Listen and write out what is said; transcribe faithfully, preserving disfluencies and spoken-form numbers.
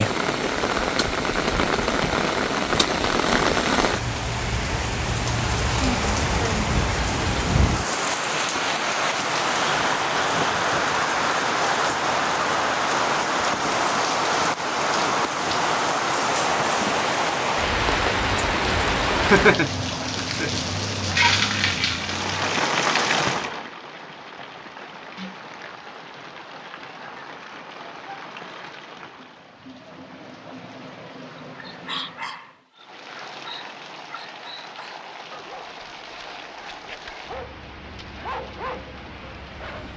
(no speech)